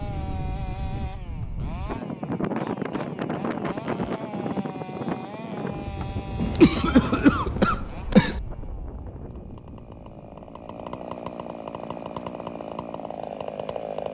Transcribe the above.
(no speech)